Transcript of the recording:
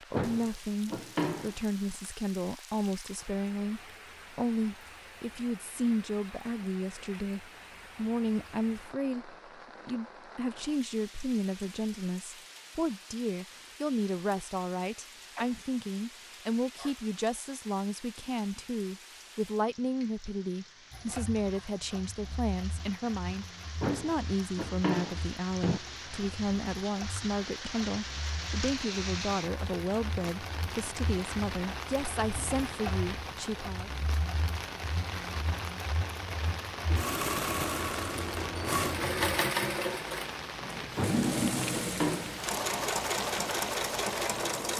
Nothing, returned Mrs. Kendall, almost despairingly. Only, if you had seen Joe badly yesterday morning, I'm afraid you'd have changed your opinion of her gentleness. Poor dear, you'll need a rest, all right, I'm thinking, and we'll keep you just as long as we can, too. With lightning rapidity, Mrs. Meredith had changed their plans. In her mind, it was not easy for Mag of the Alley to become at once Margaret Kendall, the dainty little daughter of a well-bred, fastidious mother. Yes, I sent for you, she cried.